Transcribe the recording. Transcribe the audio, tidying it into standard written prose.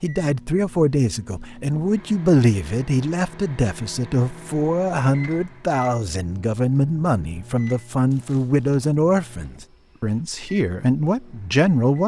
He died 3 or 4 days ago, and would you believe it, he left a deficit of $400,000 government money from the Fund for Widows and Orphans. Prince here, and what general was